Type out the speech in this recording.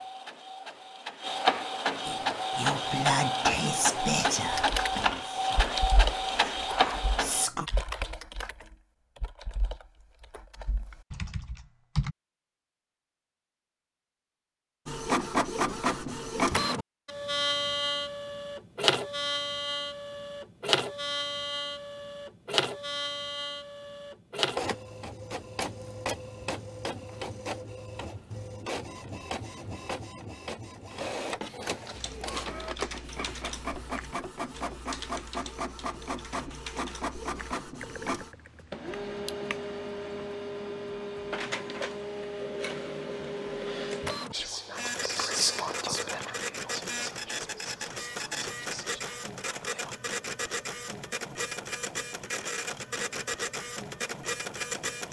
Your blood tastes better.